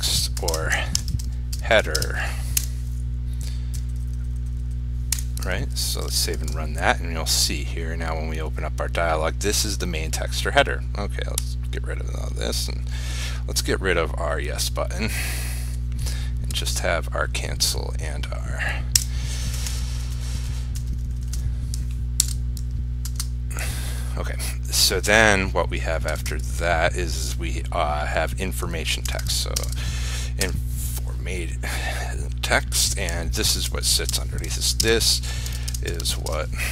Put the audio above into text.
text or header. Right, so let's save and run that, and you'll see here now when we open up our dialog, this is the main text or header. Okay, let's get rid of all this, and let's get rid of our yes button and just have our cancel and our okay. So then what we have after that is we have information text. So text, and this is what sits underneath this. This is what